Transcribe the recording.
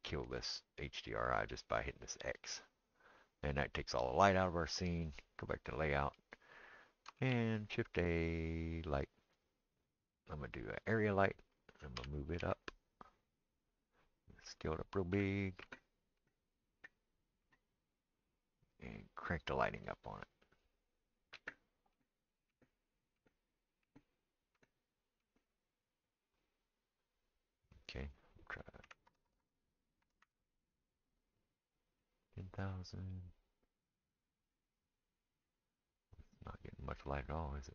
kill this HDRI just by hitting this X. And that takes all the light out of our scene. Go back to layout and Shift A light. I'm going to do an area light. I'm going to move it up. Scale it up real big. And crank the lighting up on it. Okay, try 10,000. Not getting much light at all, is it?